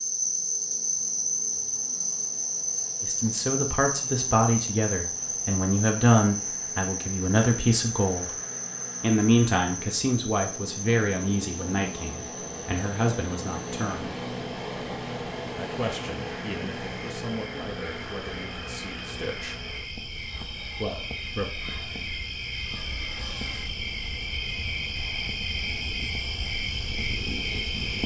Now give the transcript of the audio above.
Paste and sew the parts of this body together, and when you have done, I will give you another piece of gold." In the meantime, Cassim's wife was very uneasy when night came, and her husband was not returned. "I questioned, even if it was somewhat lighter, whether you could see the stitch." "Well,